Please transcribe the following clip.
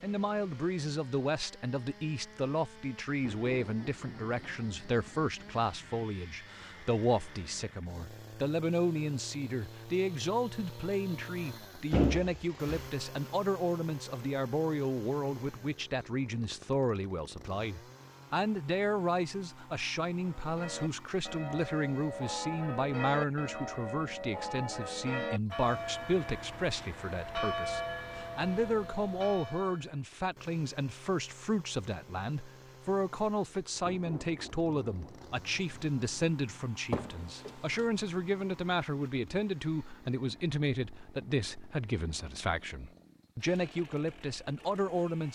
In the mild breezes of the west and of the east, the lofty trees wave in different directions their first-class foliage. The wafty sycamore, the Lebanonian cedar, the exalted plane tree, the eugenic eucalyptus, and other ornaments of the arboreal world with which that region is thoroughly well supplied. And there rises a shining palace whose crystal glittering roof is seen by mariners who traverse the extensive sea in barks built expressly for that purpose. And thither come all herds and fatlings and first fruits of that land, for O'Connell Fitzsimon takes toll of them, a chieftain descended from chieftains. Assurances were given that the matter would be attended to, and it was intimated that this had given satisfaction. Eugenic eucalyptus and other ornaments